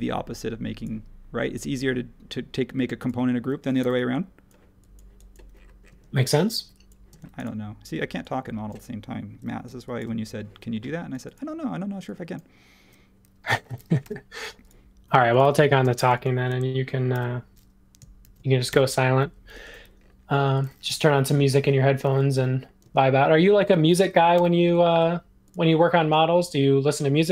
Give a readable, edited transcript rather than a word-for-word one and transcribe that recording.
the opposite of making, right? It's easier to make a component a group than the other way around. Makes sense. I don't know. See, I can't talk and model at the same time. Matt, this is why when you said, can you do that? And I said, I don't know. I'm not sure if I can. All right, well, I'll take on the talking then, and you can just go silent. Just turn on some music in your headphones and vibe out. Are you like a music guy when you work on models? Do you listen to music?